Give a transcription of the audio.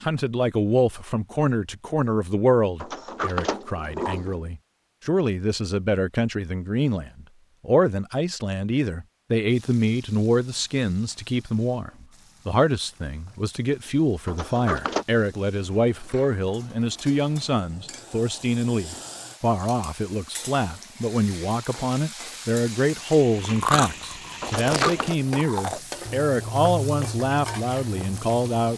hunted like a wolf from corner to corner of the world," Eric cried angrily. "Surely this is a better country than Greenland, or than Iceland either." They ate the meat and wore the skins to keep them warm. The hardest thing was to get fuel for the fire. Eric led his wife Thorhild and his 2 young sons, Thorstein and Leif. Far off it looks flat, but when you walk upon it, there are great holes and cracks. But as they came nearer, Eric all at once laughed loudly and called out,